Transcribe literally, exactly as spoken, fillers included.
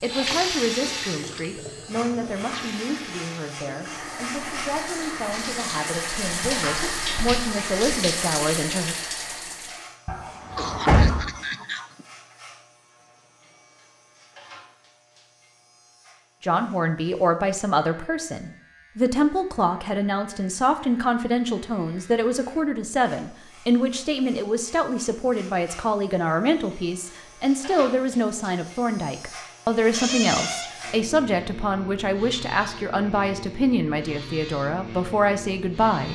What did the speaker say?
It was hard to resist Broom Street, knowing that there must be news to be heard there, and so she gradually fell into the habit of paying visits, more to Miss Elizabeth's hour than to her. John Hornby or by some other person. The temple clock had announced in soft and confidential tones that it was a quarter to seven, in which statement it was stoutly supported by its colleague on our mantelpiece, and still there was no sign of Thorndyke. Oh, there is something else, a subject upon which I wish to ask your unbiased opinion, my dear Theodora, before I say goodbye.